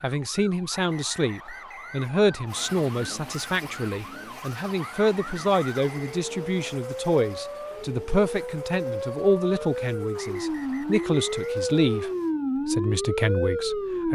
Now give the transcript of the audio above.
Having seen him sound asleep, and heard him snore most satisfactorily, and having further presided over the distribution of the toys, to the perfect contentment of all the little Kenwigses, Nicholas took his leave. Said Mr. Kenwigs,